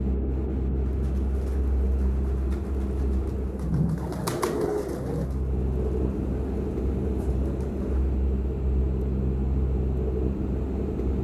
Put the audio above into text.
(no speech)